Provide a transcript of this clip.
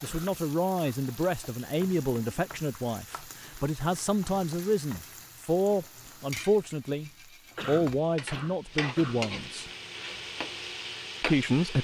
This would not arise in the breast of an amiable and affectionate wife, but it has sometimes arisen, for, unfortunately, all wives have not been good ones.